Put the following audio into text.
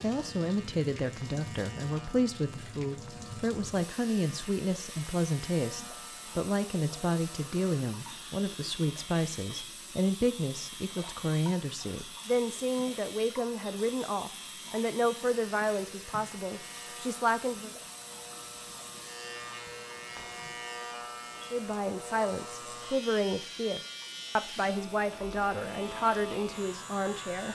They also imitated their conductor and were pleased with the food, for it was like honey in sweetness and pleasant taste, but like in its body to bdellium, one of the sweet spices, and in bigness equal to coriander seed. Then, seeing that Wakem had ridden off, and that no further violence was possible, she slackened her... stood by in silence, quivering with fear, stopped by his wife and daughter, and tottered into his armchair.